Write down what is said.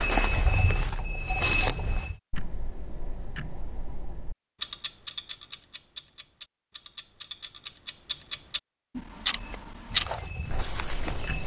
(no speech)